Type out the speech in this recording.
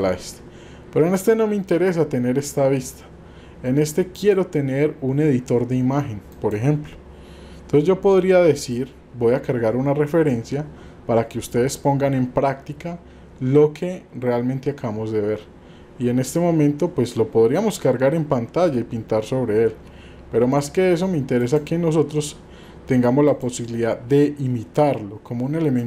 la esta. Pero en este no me interesa tener esta vista. En este quiero tener un editor de imagen, por ejemplo. Entonces yo podría decir, voy a cargar una referencia para que ustedes pongan en práctica lo que realmente acabamos de ver. Y en este momento pues lo podríamos cargar en pantalla y pintar sobre él. Pero más que eso me interesa que nosotros tengamos la posibilidad de imitarlo como un elemento